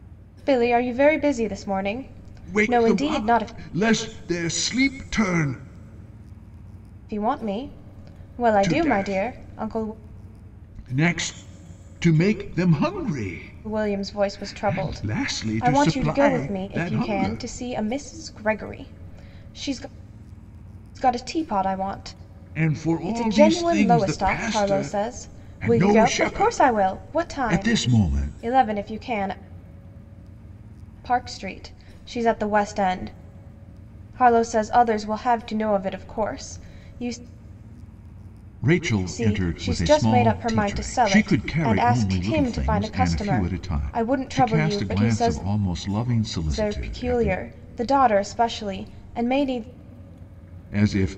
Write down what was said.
Billy, are you very busy this morning? Wake no, them indeed, up, not if... lest their sleep turn. If you want me. Well, I do, my dear. Uncle... Next, to make them hungry. William's voice was troubled. And lastly, I want you to go with me, if you can, to see a Mrs. Gregory. She's got a teapot I want. And for all it's a genuine Lowestoft, Carlo says. Will you go? Of course I will. What time? At this moment. 11, if you can. Park Street. She's at the West End. Harlow says others will have to know of it, of course. You Rachel see, entered she's with a just small made up her mind to sell it, and asked him to find a customer. I wouldn't trouble you, but he says they're peculiar, the daughter especially, and may need... As if